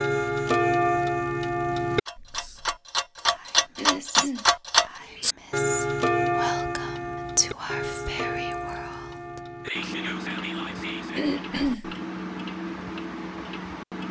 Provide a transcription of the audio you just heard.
Welcome to our fairy world.